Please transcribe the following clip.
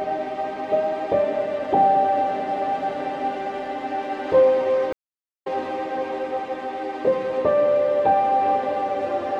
(no speech)